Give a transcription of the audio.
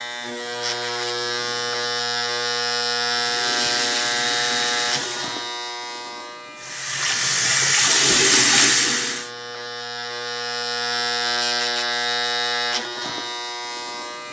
(no speech)